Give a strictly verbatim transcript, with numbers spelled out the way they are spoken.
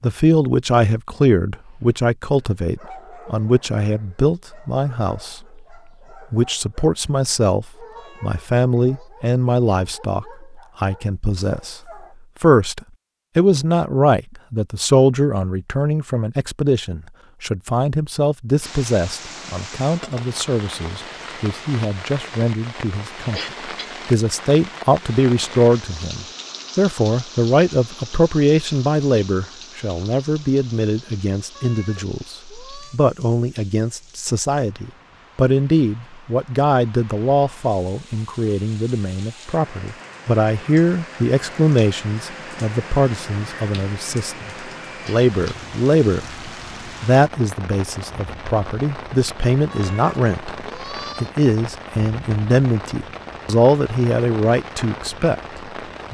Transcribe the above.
The field which I have cleared, which I cultivate, on which I have built my house, which supports myself, my family, and my livestock, I can possess. First, it was not right that the soldier, on returning from an expedition, should find himself dispossessed on account of the services which he had just rendered to his country. His estate ought to be restored to him. Therefore, the right of appropriation by labor shall never be admitted against individuals, but only against society. But indeed, what guide did the law follow in creating the domain of property? But I hear the exclamations of the partisans of another system. Labor, labor. That is the basis of property. This payment is not rent. It is an indemnity. It is all that he had a right to expect.